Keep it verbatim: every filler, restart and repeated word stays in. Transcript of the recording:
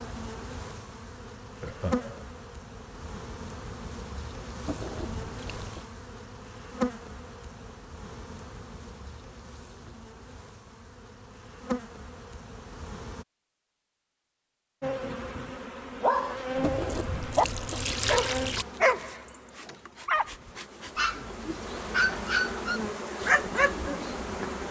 (no speech)